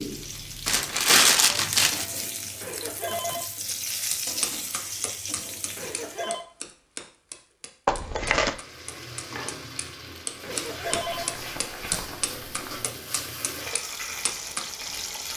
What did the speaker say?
(no speech)